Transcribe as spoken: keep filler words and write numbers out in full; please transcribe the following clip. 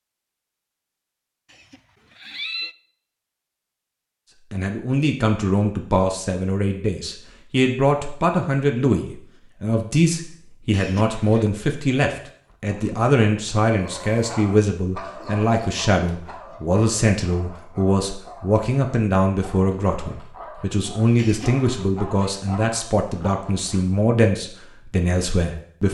and had only come to Rome to pass seven or eight days. He had brought but a hundred louis, and of these he had not more than fifty left. At the other end, silent, scarcely visible, and like a shadow, was a sentinel who was walking up and down before a grotto, which was only distinguishable because in that spot the darkness seemed more dense than elsewhere.